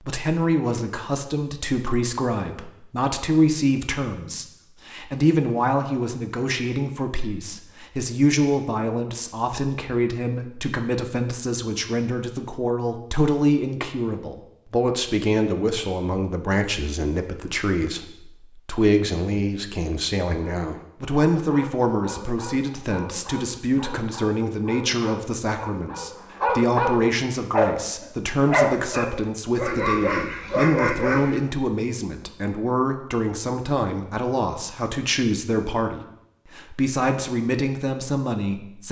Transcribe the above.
But Henry was accustomed to prescribe, not to receive terms, and even while he was negotiating for peace, his usual violence often carried him to commit offenses which rendered the quarrel totally incurable. Bullets began to whistle among the branches and nip at the trees. Twigs and leaves came sailing down. But when the reformers proceeded thence to dispute concerning the nature of the sacraments, the operations of grace, the terms of acceptance with the deity, men were thrown into amazement, and were, during some time, at a loss how to choose their party. Besides remitting them some money,